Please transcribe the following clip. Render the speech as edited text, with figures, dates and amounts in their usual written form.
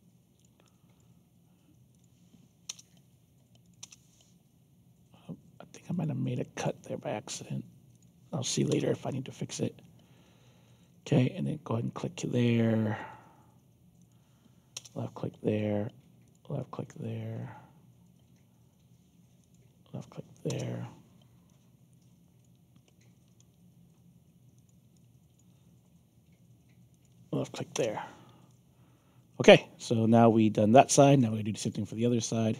Oh, I think I might have made a cut there by accident. I'll see later if I need to fix it. Okay, and then go ahead and click there. Left click there. Left click there. Left click there. Left click there. Okay, so now we've done that side. Now we're going to do the same thing for the other side.